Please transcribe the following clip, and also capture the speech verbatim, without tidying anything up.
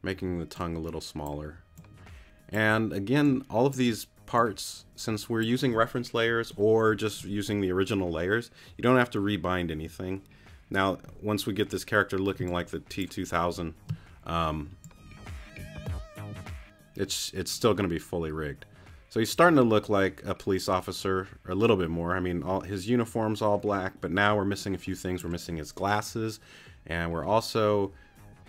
making the tongue a little smaller. And again, all of these parts, since we're using reference layers or just using the original layers, you don't have to rebind anything. Now, once we get this character looking like the T two thousand, um, it's, it's still going to be fully rigged. So he's starting to look like a police officer, or a little bit more. I mean, all, his uniform's all black, but now we're missing a few things. We're missing his glasses, and we're also...